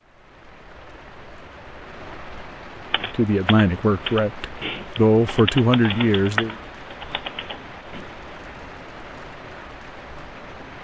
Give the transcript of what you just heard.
to the Atlantic. We're correct. Though for 200 years